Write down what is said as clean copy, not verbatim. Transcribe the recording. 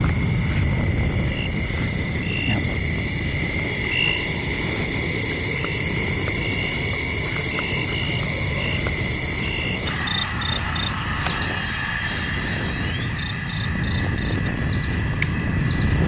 Yan.